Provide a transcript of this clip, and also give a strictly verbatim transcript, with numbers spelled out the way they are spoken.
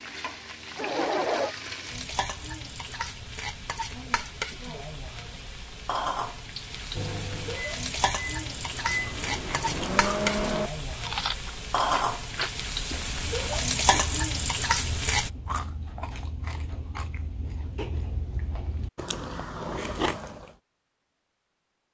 (no speech)